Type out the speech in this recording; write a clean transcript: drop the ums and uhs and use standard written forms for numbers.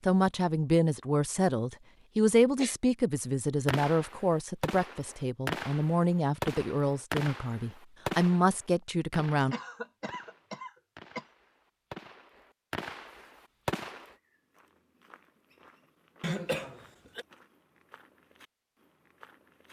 Though much having been, as it were, settled, he was able to speak of his visit as a matter of course at the breakfast table on the morning after the Earl's dinner party. "I must get you to come round."